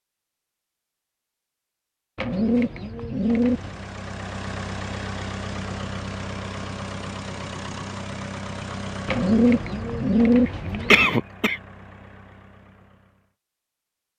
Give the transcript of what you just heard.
(no speech)